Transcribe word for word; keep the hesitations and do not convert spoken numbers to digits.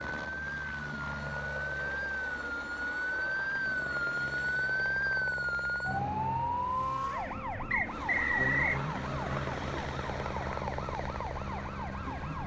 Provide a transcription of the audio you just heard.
(no speech)